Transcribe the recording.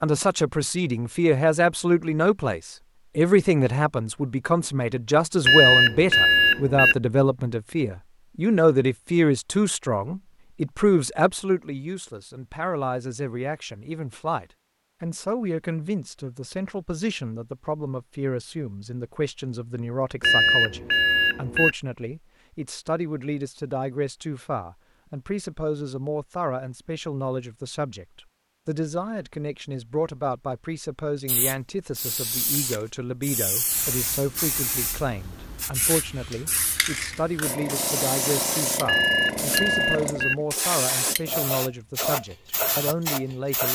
Under such a proceeding, fear has absolutely no place. Everything that happens would be consummated just as well and better without the development of fear. You know that if fear is too strong, it proves absolutely useless and paralyzes every action, even flight. And so we are convinced of the central position that the problem of fear assumes in the questions of the neurotic psychology. Unfortunately, its study would lead us to digress too far and presupposes a more thorough and special knowledge of the subject. The desired connection is brought about by presupposing the antithesis of the ego to libido that is so frequently claimed. Unfortunately, its study would lead us to digress too far and presupposes a more thorough and special knowledge of the subject, but only in later